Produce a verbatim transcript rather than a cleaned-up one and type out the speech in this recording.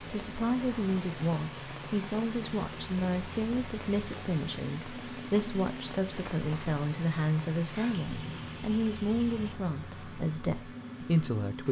To supply his immediate wants, he sold his watch and by a series of misadventures, this watch subsequently fell into the hands of his family, and he was mourned in France as dead. Intellect